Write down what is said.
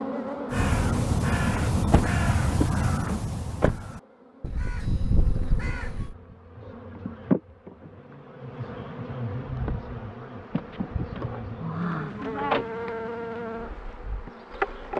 (no speech)